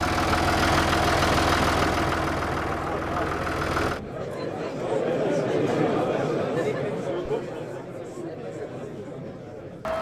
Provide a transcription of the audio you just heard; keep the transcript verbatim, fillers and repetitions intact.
(no speech)